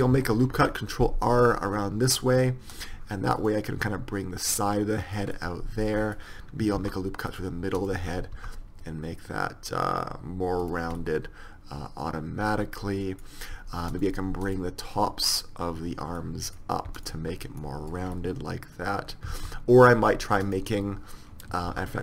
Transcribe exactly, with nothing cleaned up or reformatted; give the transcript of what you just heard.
I'll make a loop cut, Control R around this way, and that way I can kind of bring the side of the head out there. Maybe I'll make a loop cut through the middle of the head and make that uh, more rounded uh, automatically. Uh, maybe I can bring the tops of the arms up to make it more rounded like that. Or I might try making, uh, in fact